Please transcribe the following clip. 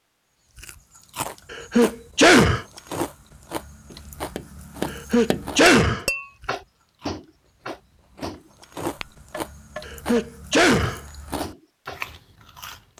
(no speech)